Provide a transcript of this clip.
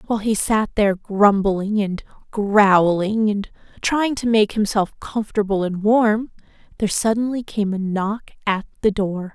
while he sat there grumbling and growling and trying to make himself comfortable and warm, there suddenly came a knock at the door.